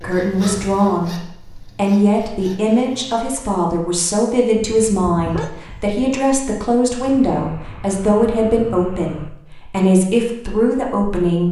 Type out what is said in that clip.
curtain was drawn, and yet the image of his father was so vivid to his mind that he addressed the closed window as though it had been open, and as if through the opening